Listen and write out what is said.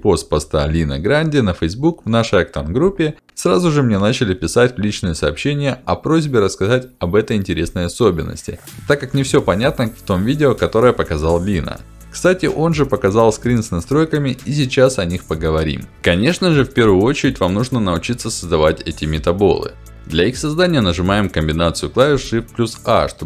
пост поста Лина Гранди на Facebook в нашей Octane-группе, сразу же мне начали писать в личные сообщения о просьбе рассказать об этой интересной особенности, так как не все понятно в том видео, которое показал Лина. Кстати, он же показал скрин с настройками, и сейчас о них поговорим. Конечно же, в первую очередь вам нужно научиться создавать эти метаболы. Для их создания нажимаем комбинацию клавиш Shift плюс A, чтобы